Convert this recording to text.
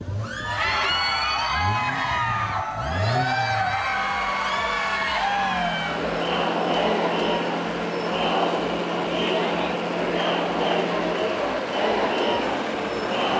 (no speech)